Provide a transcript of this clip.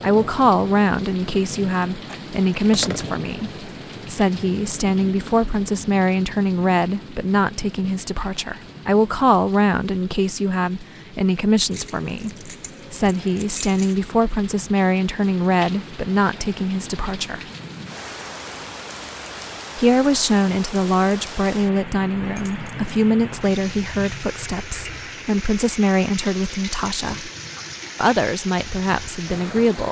I will call round in case you have any commissions for me," said he, standing before Princess Mary and turning red, but not taking his departure. "I will call round in case you have any commissions for me," said he, standing before Princess Mary and turning red, but not taking his departure. Here I was shown into the large, brightly lit dining room. A few minutes later he heard footsteps, and Princess Mary entered with Natasha. Others might perhaps have been agreeable,